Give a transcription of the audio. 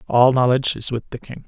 All knowledge is with the king.